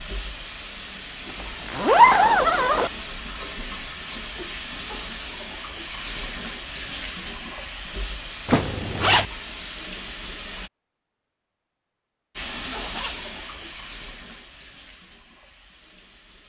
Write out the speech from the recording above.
(no speech)